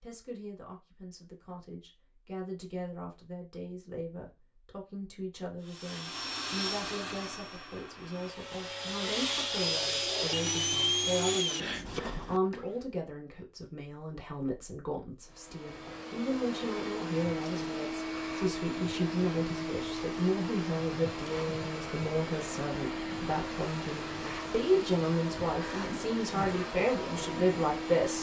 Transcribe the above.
Tess could hear the occupants of the cottage, gathered together after their day's labour, talking to each other within, and the rattle of their supper plates was also audible. Now then Huckle Lads, the Ravenheart, their other knights, armed all together in coats of mail and helmets and gauntlets of steel. Even when she might not hear Ella's words, so sweetly she denied his wish, that the more he held her dearly was the more her servant, that point in honor. The gentleman's wife, and it seems hardly fair that you should live like this,